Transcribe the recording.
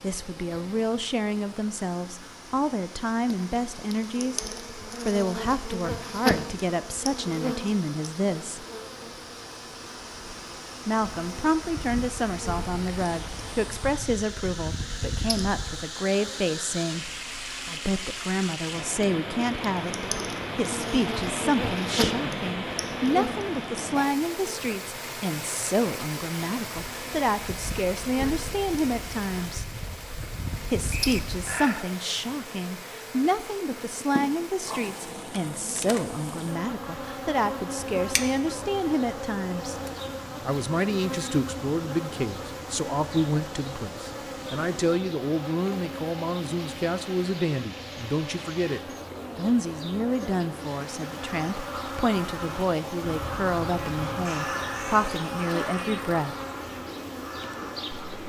This would be a real sharing of themselves, all their time and best energies, for they will have to work hard to get up such an entertainment as this. Malcolm promptly turned a somersault on the rug to express his approval, but came up with a grave face, saying, "I bet that grandmother will say we can't have it. His speech is something shocking, nothing but the slang of the streets, and so ungrammatical that I could scarcely understand him at times. His speech is something shocking, nothing but the slang of the streets, and so ungrammatical that I could scarcely understand him at times." I was mighty anxious to explore the big caves, so off we went to the place. And I tell you, the old ruin they call Montezuma's Castle is a dandy, and don't you forget it. "Lindsay's nearly done for," said the tramp, pointing to the boy who lay curled up in the hay, coughing at nearly every breath.